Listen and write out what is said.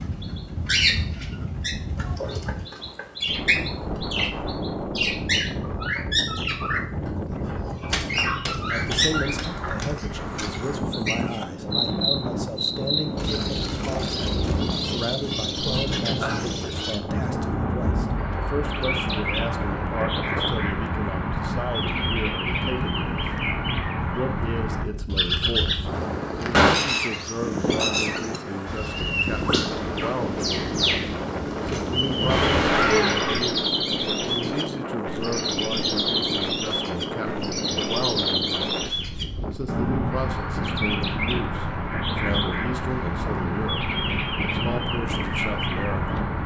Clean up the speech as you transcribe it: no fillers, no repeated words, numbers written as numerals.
At the same instant, a handkerchief was whisked from my eyes, and I found myself standing in a small cell, surrounded by 12 masked figures, fantastically dressed. The first question you'd ask on the part of the study of economic society you are undertaking is, what is its motive force? It is easy to observe the large increase in industrial capacity following the World War II. Since the new government came into being, it is easy to observe the large increase in industrial capitalism following since the new processes came into use, found in Eastern and Southern Europe, and small portions of South America.